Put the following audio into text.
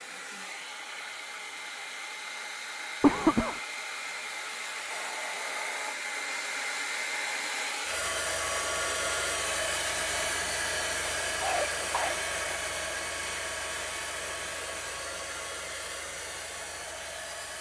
(no speech)